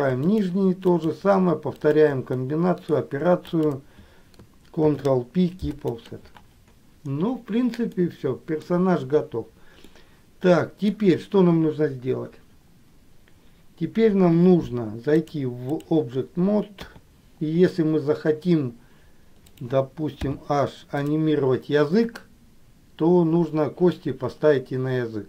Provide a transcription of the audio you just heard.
Нижний то же самое, повторяем комбинацию, операцию, Ctrl-P, Keep Offset. Ну, в принципе, все, персонаж готов. Так, теперь что нам нужно сделать? Теперь нам нужно зайти в Object Mode, и если мы захотим, допустим, аж анимировать язык, то нужно кости поставить и на язык.